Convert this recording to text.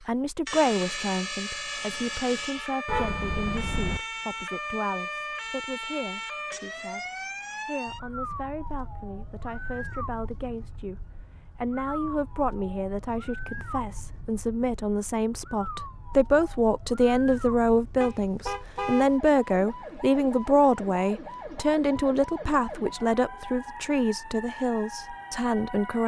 and Mr. Gray was triumphant as he placed himself gently in his seat opposite to Alice. "It was here," he said, "here on this very balcony that I first rebelled against you, and now you have brought me here that I should confess and submit on the same spot." They both walked to the end of the row of buildings, and then Burgo, leaving the broad way, turned into a little path which led up through the trees to the hills. His hand and